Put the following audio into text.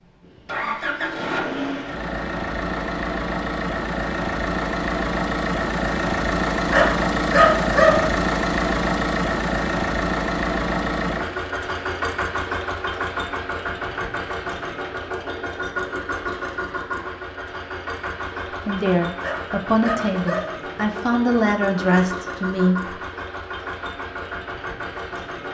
And there, upon a table, I found a letter addressed to me.